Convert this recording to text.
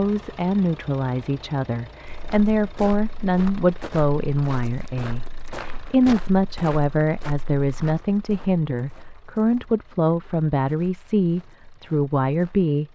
oppose and neutralize each other, and therefore none would flow in wire A. Inasmuch, however, as there is nothing to hinder, current would flow from battery C through wire B